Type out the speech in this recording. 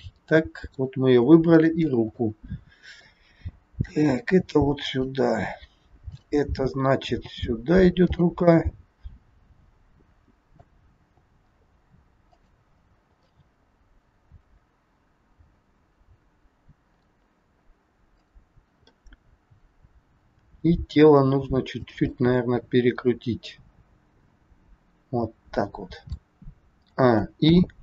Так, вот мы ее выбрали и руку. Так, это вот сюда. Это значит сюда идет рука. И тело нужно чуть-чуть, наверное, перекрутить. Вот так вот. И